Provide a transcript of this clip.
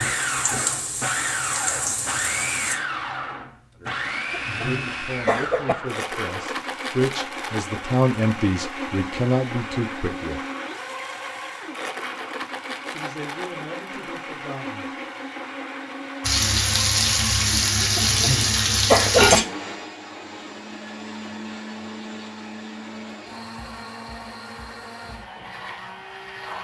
Which, as the town empties, we cannot be too quick yet. It is a rule never to be forgotten.